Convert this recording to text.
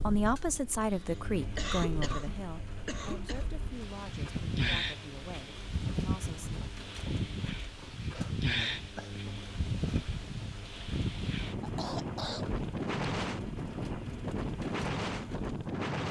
On the opposite side of the creek, going over the hill, I observed a few lodges moving rapidly away, and also smoke.